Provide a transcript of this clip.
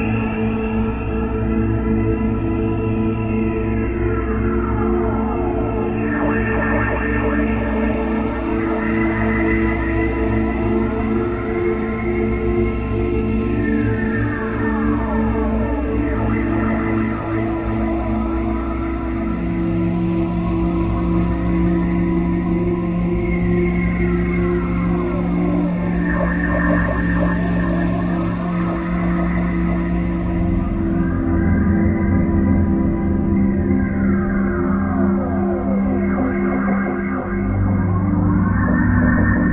(no speech)